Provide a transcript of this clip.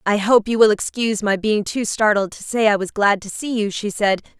"I hope you will excuse my being too startled to say I was glad to see you," she said,